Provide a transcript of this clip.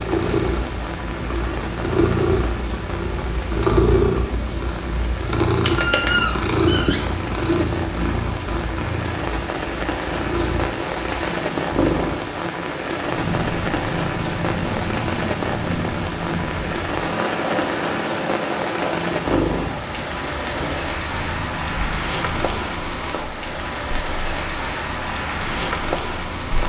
(no speech)